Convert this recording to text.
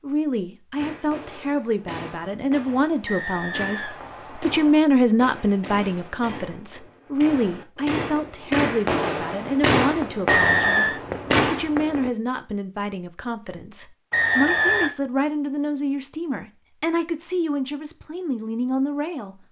Really, I have felt terribly bad about it and have wanted to apologize, but your manner has not been inviting of confidence. Really, I have felt terribly bad about it and have wanted to apologize, but your manner has not been inviting of confidence. My ferry slid right under the nose of your steamer, and I could see you and Jervis plainly leaning on the rail.